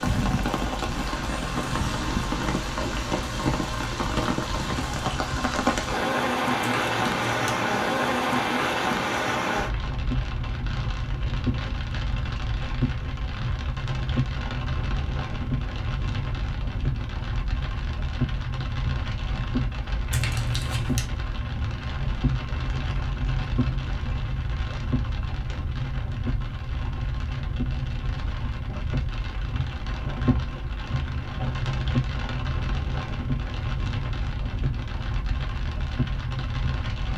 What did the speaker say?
(no speech)